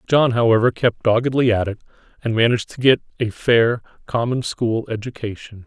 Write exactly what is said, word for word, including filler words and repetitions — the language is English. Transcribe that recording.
John, however, kept doggedly at it and managed to get a fair, common school education.